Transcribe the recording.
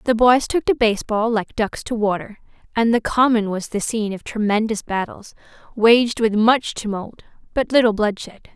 The boys took to baseball like ducks to water, and the common was the scene of tremendous battles, waged with much tumult, but little bloodshed.